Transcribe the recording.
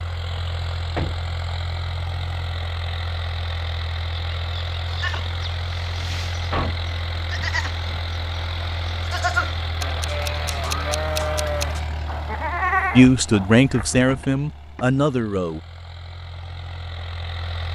You stood rank of Seraphim, another row.